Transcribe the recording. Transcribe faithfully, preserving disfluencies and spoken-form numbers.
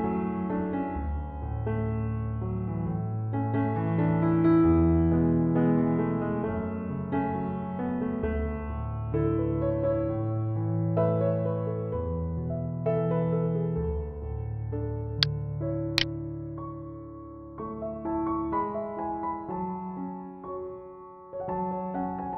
(no speech)